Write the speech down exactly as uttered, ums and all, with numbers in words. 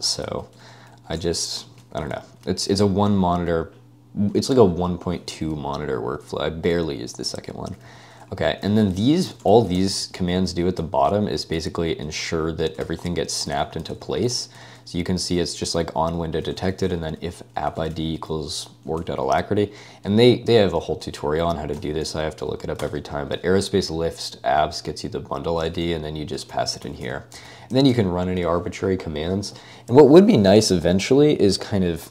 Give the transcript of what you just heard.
So I just, I don't know. It's, it's a one monitor, it's like a one point two monitor workflow. I barely use the second one. Okay, and then these, all these commands do at the bottom is basically ensure that everything gets snapped into place. So you can see it's just like on window detected, and then if app I D equals org.alacrity. And they, they have a whole tutorial on how to do this. I have to look it up every time, but Aerospace Lift apps gets you the bundle I D, and then you just pass it in here. And then you can run any arbitrary commands. And what would be nice eventually is kind of